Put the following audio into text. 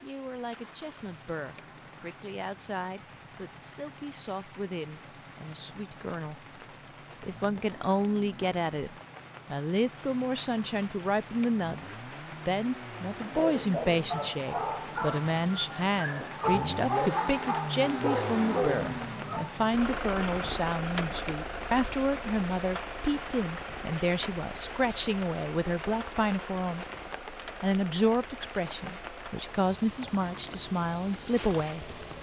You were like a chestnut burr, prickly outside, but silky soft within, and a sweet kernel. If one can only get at it. A little more sunshine to ripen the nut. Then not a boy's impatient shake, but a man's hand reached up to pick it gently from the burr, and find the kernel sound and sweet. Afterward her mother peeped in, and there she was, scratching away with her black pinafore on, and an absorbed expression which caused Mrs. March to smile and slip away.